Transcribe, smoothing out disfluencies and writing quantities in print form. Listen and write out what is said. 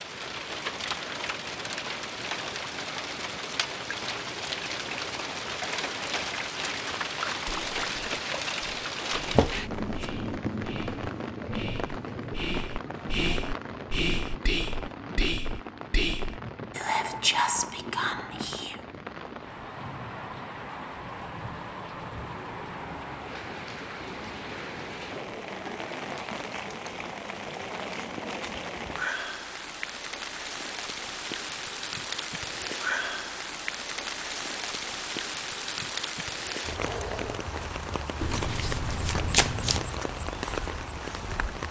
(no speech)